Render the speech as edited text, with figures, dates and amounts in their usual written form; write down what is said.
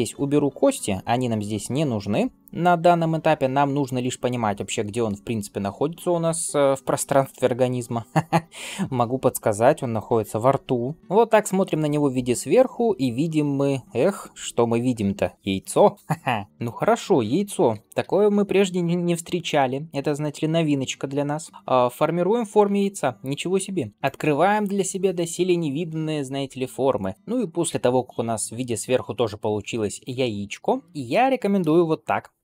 Здесь уберу кости, они нам здесь не нужны. На данном этапе нам нужно лишь понимать вообще, где он в принципе находится у нас в пространстве организма. Могу подсказать, он находится во рту. Вот так смотрим на него в виде сверху и видим мы... что мы видим-то? Яйцо? Ну хорошо, яйцо. Такое мы прежде не встречали. Это, знаете ли, новиночка для нас. Формируем в форме яйца. Ничего себе. Открываем для себя доселе невиданные, знаете ли, формы. Ну и после того, как у нас в виде сверху тоже получилось яичко, я рекомендую вот так